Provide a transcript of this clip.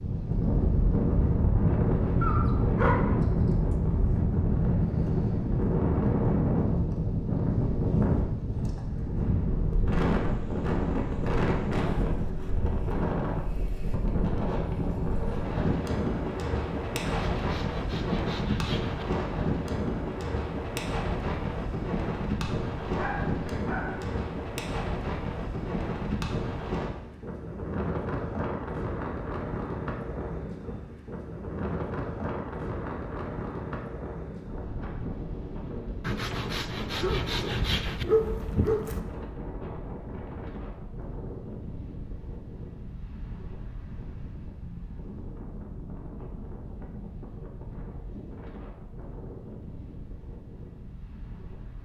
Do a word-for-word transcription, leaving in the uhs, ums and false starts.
(no speech)